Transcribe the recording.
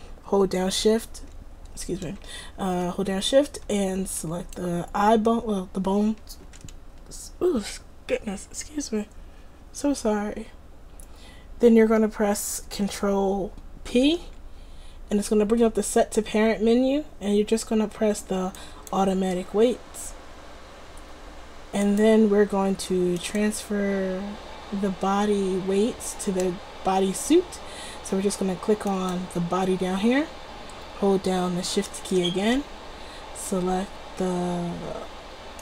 hold down shift, hold down shift and select the eye bone, well, the bone. Oh goodness, excuse me, so sorry. Then you're going to press Control P and it's going to bring up the set to parent menu, and you're just going to press the automatic weights, and then we're going to transfer the body weights to the body suit. So we're just going to click on the body down here, hold down the shift key again, select the